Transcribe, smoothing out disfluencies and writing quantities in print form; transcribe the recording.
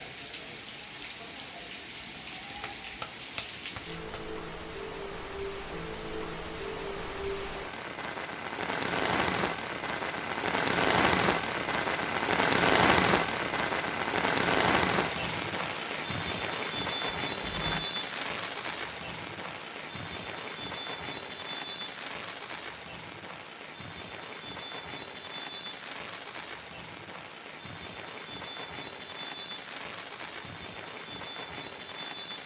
(no speech)